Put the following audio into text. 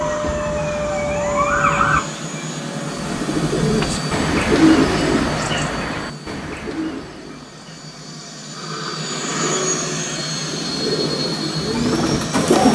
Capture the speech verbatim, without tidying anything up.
(no speech)